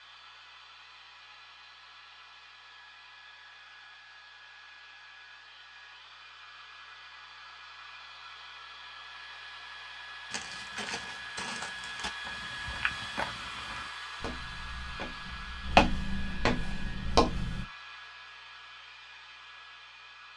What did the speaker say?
(no speech)